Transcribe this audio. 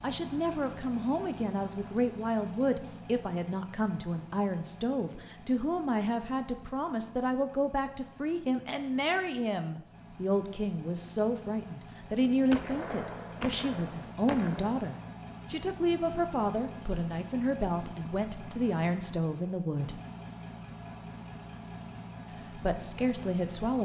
I should never have come home again out of the great wild wood if I had not come to an iron stove, to whom I have had to promise that I will go back to free him and marry him." The old king was so frightened that he nearly fainted, for she was his only daughter. She took leave of her father, put a knife in her belt, and went to the iron stove in the wood. But scarcely had Swallow